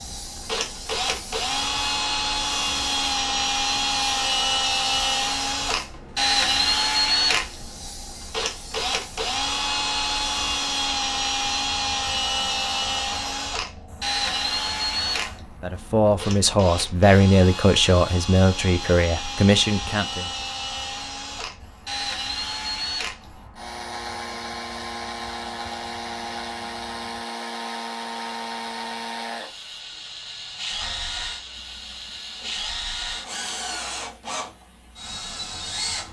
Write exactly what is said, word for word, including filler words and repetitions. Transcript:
Had a fall from his horse very nearly cut short his military career. Commissioned captain.